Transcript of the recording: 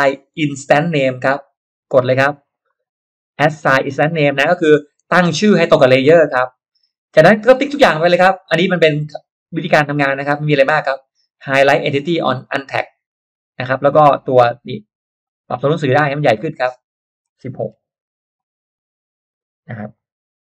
instant name ครับกดเลยครับ assign instant name นะก็คือตั้งชื่อให้ตรงกับ layer ครับจากนั้นก็ติ๊กทุกอย่างไปเลยครับอันนี้มันเป็นวิธีการทำงานนะครับมีอะไรมากครับ highlight entity on untag นะครับแล้วก็ตัวนี้ปรับตัวหนังสือได้ให้มันใหญ่ขึ้นครับ16นะครับ